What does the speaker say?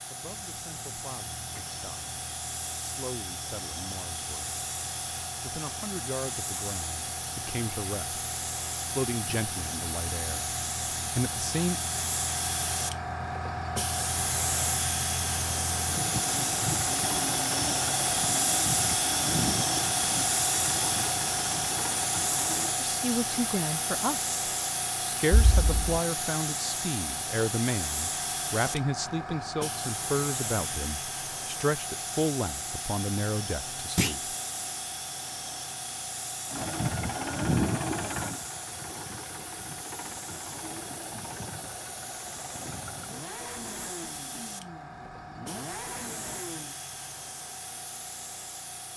Above the central plaza, it stopped, slowly settling Marsburg. Within 100 yards of the ground, it came to rest, floating gently in the light air, and at the same You were too grand for us. Scarce had the flyer found its speed ere the man, wrapping his sleeping silks and furs about him, stretched at full length upon the narrow deck to sleep.